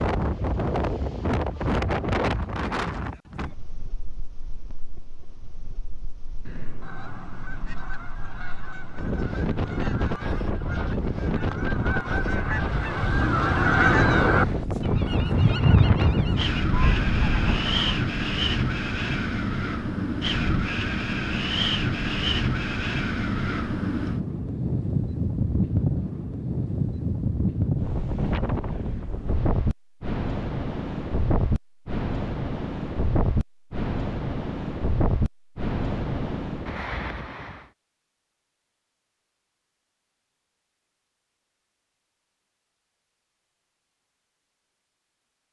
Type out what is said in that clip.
(no speech)